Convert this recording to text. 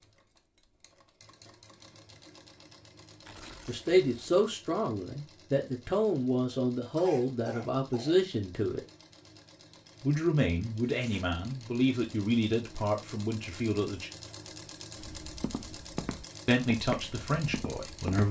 were stated so strongly that the tone was on the whole that of opposition to it. Would any man, believe that you really did part from Winterfield at the gently touched the French boy whenever